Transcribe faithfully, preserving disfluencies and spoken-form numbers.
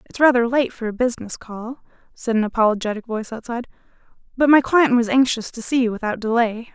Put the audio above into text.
"It's rather late for a business call," said an apologetic voice outside, "but my client was anxious to see you without delay."